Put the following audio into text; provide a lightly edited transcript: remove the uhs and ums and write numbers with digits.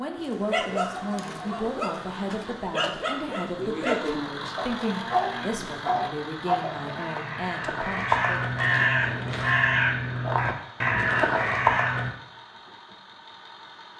When he awoke the next morning, he broke off a head of the bag and a head of the pig, thinking, this will help me regain my own and to punish further.